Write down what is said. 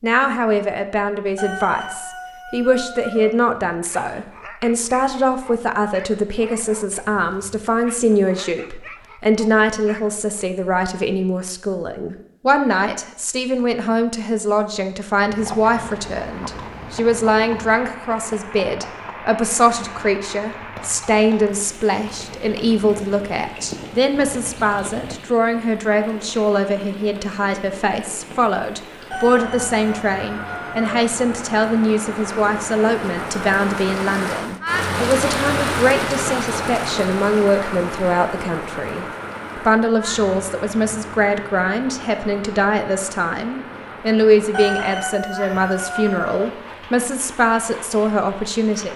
Now, however, at Bounderby's advice, he wished that he had not done so, and started off with the other to the Pegasus's Arms to find Seigneur Jupe, and deny to little Sissy the right of any more schooling. One night, Stephen went home to his lodging to find his wife returned. She was lying drunk across his bed, a besotted creature, stained and splashed, and evil to look at. Then Mrs. Sparsit, drawing her draggled shawl over her head to hide her face, followed, boarded the same train, and hastened to tell the news of his wife's elopement to Bounderby in London. It was a time of great dissatisfaction among workmen throughout the country. Bundle of shawls that was Mrs. Gradgrind happening to die at this time, and Louisa being absent at her mother's funeral, Mrs. Sparsit saw her opportunity.